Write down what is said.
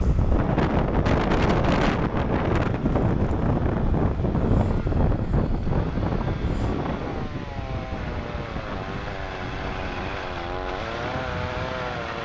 (no speech)